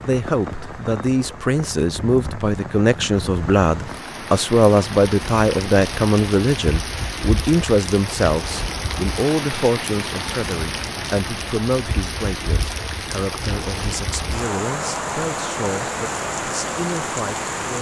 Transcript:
They hoped that these princes, moved by the connections of blood, as well as by the tie of their common religion, would interest themselves in all the fortunes of Frederick and would promote his greatness. The character of this experience felt sure that his inner fight